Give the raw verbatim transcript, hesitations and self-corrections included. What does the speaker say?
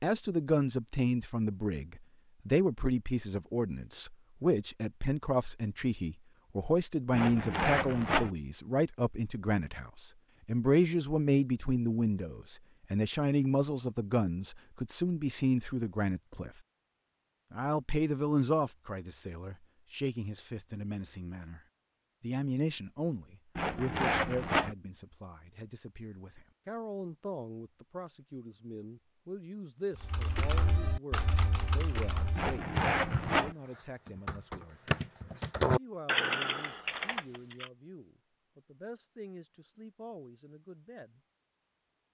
As to the guns obtained from the brig, they were pretty pieces of ordnance, which, at Pencroft's entreaty, were hoisted by means of tackle and pulleys right up into Granite House. Embrasures were made between the windows, and the shining muzzles of the guns could soon be seen through the granite cliff. "I'll pay the villains off!" cried the sailor, shaking his fist in a menacing manner. The ammunition only, with which Ayrton had been supplied, had disappeared with him. "Carroll and Thong, with the prosecutor's men, will use this for all it is worth." "Very well, wait. We will not attack them unless we are attacked." "You are eager in your view, but the best thing is to sleep always in a good bed."